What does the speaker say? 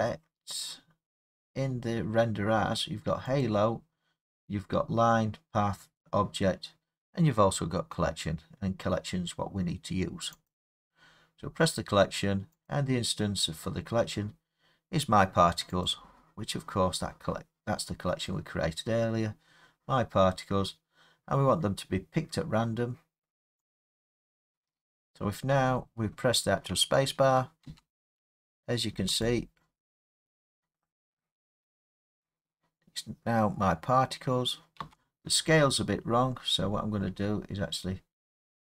effect in the render as, you've got halo, you've got line, path, object, and you've also got collection, and collection is what we need to use. So press the collection, and the instance for the collection is my particles, which of course that's the collection we created earlier, my particles, and we want them to be picked at random. So if now we press the actual spacebar, as you can see, it's now my particles. The scale's a bit wrong, so what I'm going to do is actually